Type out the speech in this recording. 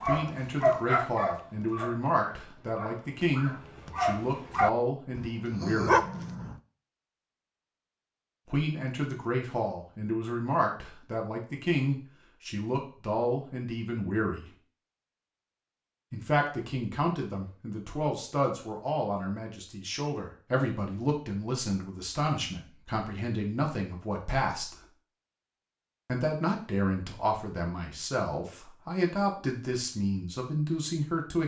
Queen entered the great hall, and it was remarked that, like the king, she looked dull and even weary. Queen entered the great hall, and it was remarked that, like the king, she looked dull and even weary. In fact, the king counted them, and the 12 studs were all on Her Majesty's shoulder. Everybody looked and listened with astonishment, comprehending nothing of what passed. And that, not daring to offer them myself, I adopted this means of inducing her to